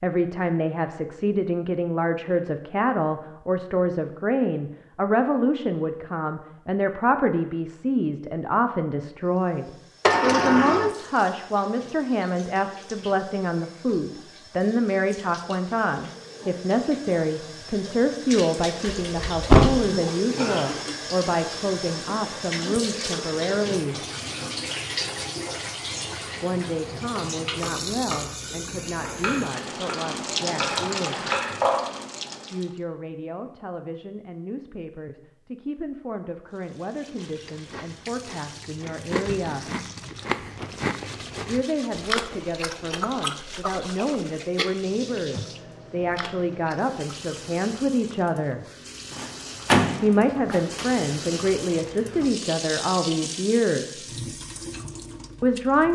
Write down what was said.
Every time they have succeeded in getting large herds of cattle or stores of grain, a revolution would come and their property be seized and often destroyed. There was a moment's hush while Mr. Hammond asked a blessing on the food. Then the merry talk went on. If necessary, conserve fuel by keeping the house cooler than usual, or by closing off some rooms temporarily. One day Tom was not well and could not do much but watch Jack Use your radio, television, and newspapers to keep informed of current weather conditions and forecasts in your area. Here they had worked together for months without knowing that they were neighbors. They actually got up and shook hands with each other. We might have been friends and greatly assisted each other all these years. Withdrawing